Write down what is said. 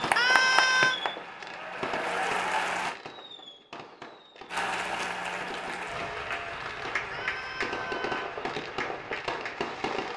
(no speech)